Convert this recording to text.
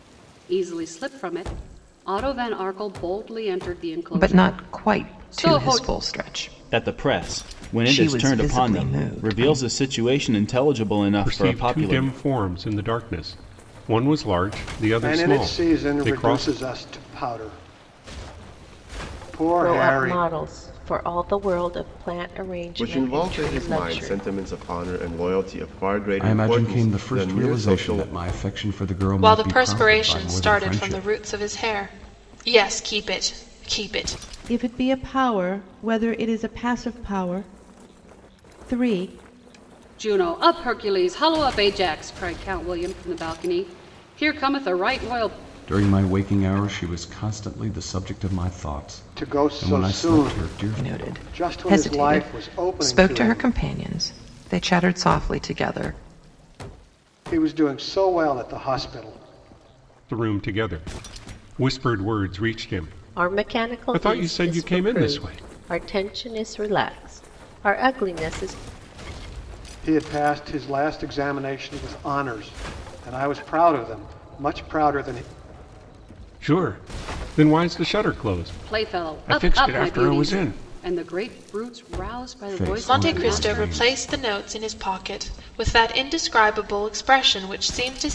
easily slipped from it, Otto van Arkel boldly entered the enclosure. But not quite to his full stretch. At the press, when it is turned upon them, reveals a situation intelligible enough for a popular... two dim forms in the darkness. One was large, the other small. And in its season reduces us to powder. Poor Harry. Models for all the world of plant arrangement. Which involved in his mind sentiments of honor and loyalty of far greater importance. I imagine came the first realization that my affection for the girl while the perspiration started from the roots of his hair. Yes, keep it. Keep it. If it be a power, whether it is a passive power. 3. Juno, up Hercules, hollow up Ajax, cried Count William from the balcony. Here cometh a right royal... During my waking hours, she was constantly the subject of my thoughts. To go so soon, noted, just when his life was opening, spoke to her companions. They chattered softly together. He was doing so well at the hospital. The room together. Whispered words reached him. Our mechanical... I thought you said you came in this way. Our tension is relaxed. Our ugliness is... He had passed his last examination with honors, and I was proud of them. Much prouder than he... Sure. Then why is the shutter closed? Playfellow, I fixed it after I was in. And the great brutes, roused by the voice... Monte Cristo replaced the notes in his pocket with that indescribable expression which seemed to